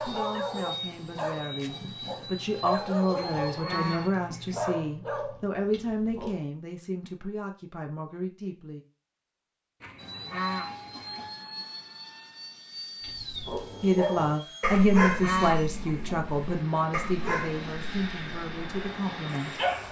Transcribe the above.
Dogs may often, but rarely. But she often wrote letters which I never asked to see, though every time they came they seemed to preoccupy Marguerite deeply. Hated love. Again Mrs. Sliderskew chuckled, but modesty forbade her assenting verbally to the compliment.